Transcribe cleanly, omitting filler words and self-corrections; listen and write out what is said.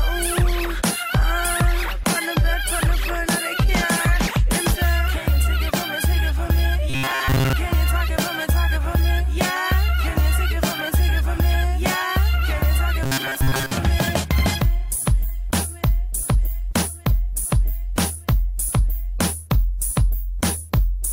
(no speech)